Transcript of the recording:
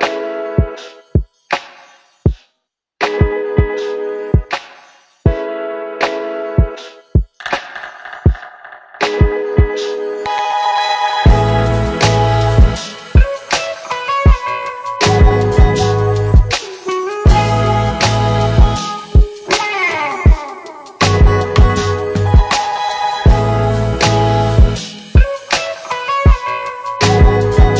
(no speech)